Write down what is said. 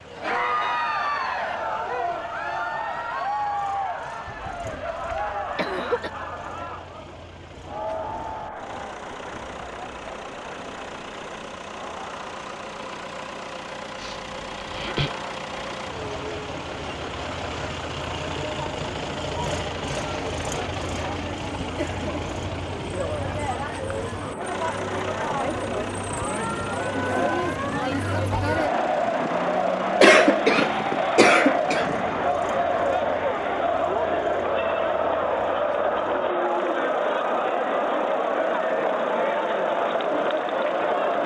(no speech)